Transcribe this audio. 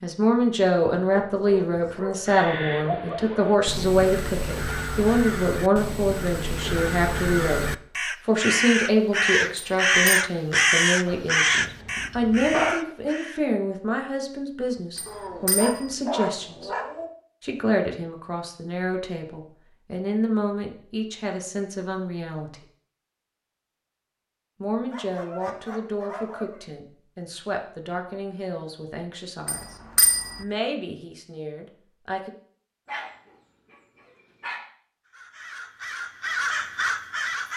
As Mormon Joe unwrapped the lead rope from the saddle horn and took the horses away to cooking, he wondered what wonderful adventure she would have to relate, for she seemed able to extract entertainment from nearly anything. "I'd never think of interfering with my husband's business or making suggestions." She glared at him across the narrow table, and in the moment each had a sense of unreality. Mormon Joe walked to the door of her cook tent and swept the darkening hills with anxious eyes. "Maybe," he sneered, "I could..."